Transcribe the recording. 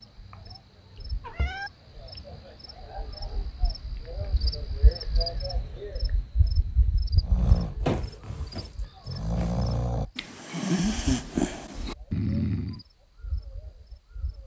(no speech)